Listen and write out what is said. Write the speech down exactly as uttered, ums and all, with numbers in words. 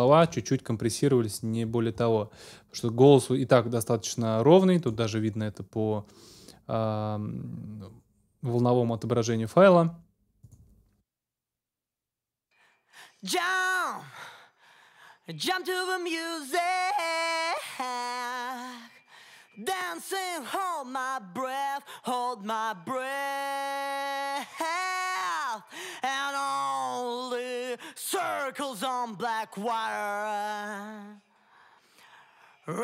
слова чуть-чуть компрессировались, не более того. Потому что голос и так достаточно ровный, тут даже видно это по э, волновому отображению файла. Jump, jump to the music, dancing, hold my breath, hold my breath, and only circles on black wire.